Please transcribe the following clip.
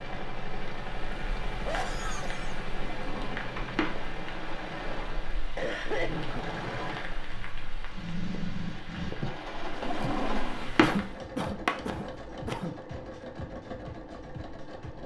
(no speech)